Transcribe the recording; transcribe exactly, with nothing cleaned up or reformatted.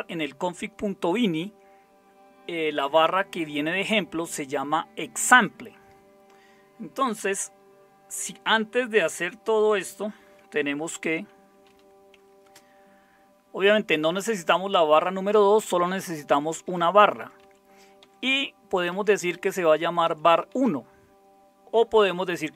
en el config.ini, eh, la barra que viene de ejemplo se llama example. Entonces, si antes de hacer todo esto, tenemos que, obviamente no necesitamos la barra número dos, solo necesitamos una barra. Y podemos decir que se va a llamar var uno. O podemos decir